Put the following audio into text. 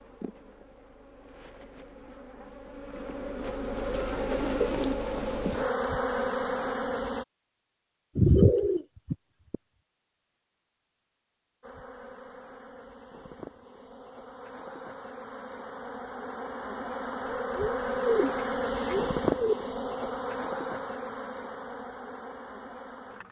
(no speech)